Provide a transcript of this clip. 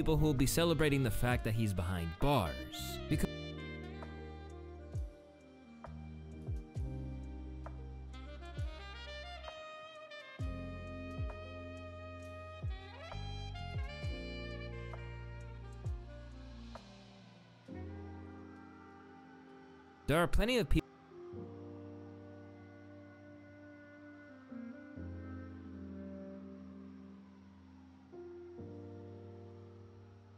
people who will be celebrating the fact that he's behind bars. Because there are plenty of people